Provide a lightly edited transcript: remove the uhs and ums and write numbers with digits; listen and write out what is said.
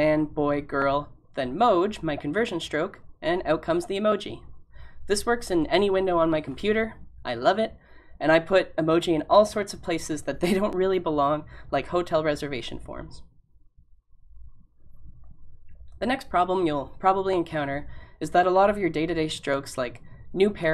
man, boy, girl, then Moj, my conversion stroke, and out comes the emoji. This works in any window on my computer. I love it, and I put emoji in all sorts of places that they don't really belong, like hotel reservation forms. The next problem you'll probably encounter is that a lot of your day-to-day strokes, like new paragraphs,